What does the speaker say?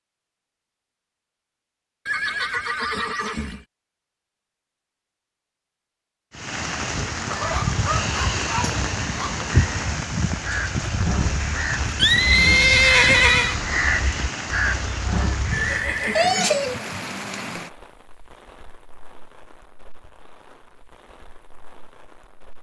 (no speech)